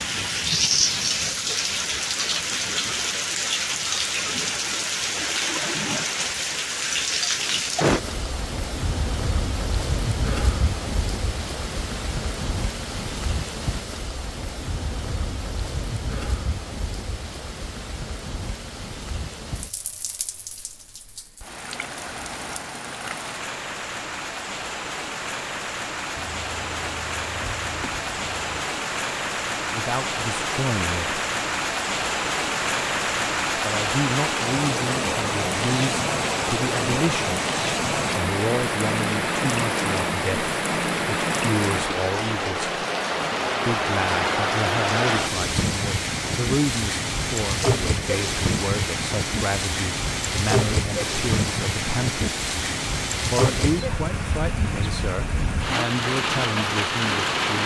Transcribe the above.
Without destroying it. But I do not reason and lose to the abolition and heroic remedy too much like death, which cures all evils. Be glad that you have notified me more the rudeness form of the faithful work of such gratitude, the manner and appearance of the pamphlet. For it do quite frighten me, sir, and your challenge was needed to